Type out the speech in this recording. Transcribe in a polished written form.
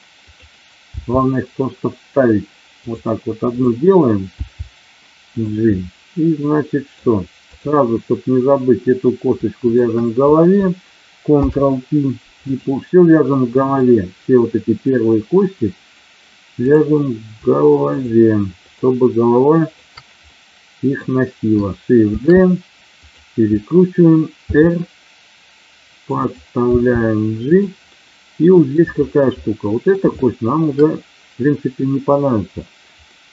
Главное просто вставить. Вот так вот одну делаем. G. И значит что? Сразу, чтобы не забыть, эту косточку вяжем в голове. Ctrl-P. И все вяжем в голове. Все вот эти первые кости вяжем в голове, чтобы голова их носила. Shift-D. Перекручиваем. R. Подставляем G. И вот здесь какая штука. Вот эта кость нам уже в принципе не понравится.